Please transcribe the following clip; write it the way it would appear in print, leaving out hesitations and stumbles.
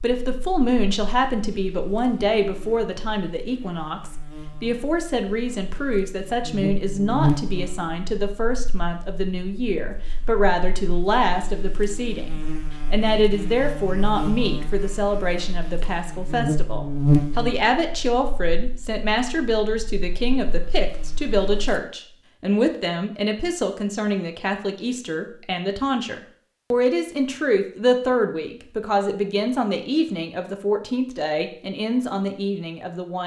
But if the full moon shall happen to be but 1 day before the time of the equinox, the aforesaid reason proves that such moon is not to be assigned to the first month of the new year, but rather to the last of the preceding, and that it is therefore not meet for the celebration of the Paschal festival. How the abbot Ceolfrid sent master builders to the king of the Picts to build a church, and with them an epistle concerning the Catholic Easter and the tonsure. For it is in truth the 3rd week, because it begins on the evening of the 14th day and ends on the evening of the